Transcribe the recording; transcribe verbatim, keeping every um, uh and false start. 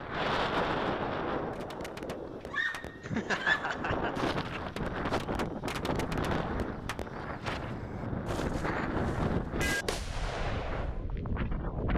(no speech)